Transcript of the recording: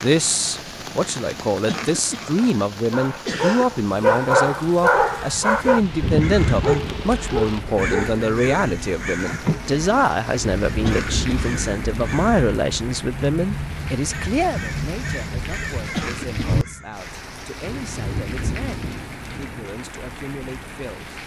This, what should I call it, this dream of women grew up in my mind as I grew up as something independent of and much more important than the reality of women. Desire has never been the chief incentive of my relations with women. It is clear that nature has not worked this impulse out to any side of its hand. Ignorance to accumulate filth.